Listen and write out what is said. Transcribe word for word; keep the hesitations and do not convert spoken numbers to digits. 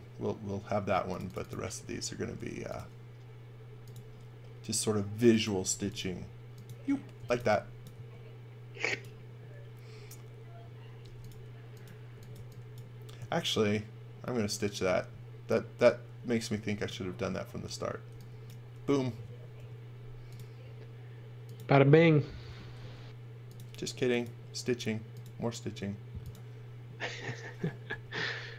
we'll, we'll have that one, but the rest of these are going to be uh, just sort of visual stitching. Yoop, like that. Actually, I'm going to stitch that. That that makes me think I should have done that from the start. Boom. Bada bing. Just kidding. Stitching. More stitching.